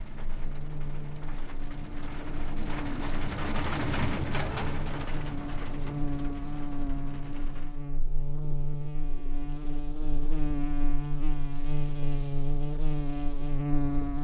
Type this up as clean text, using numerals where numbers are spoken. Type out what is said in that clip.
(no speech)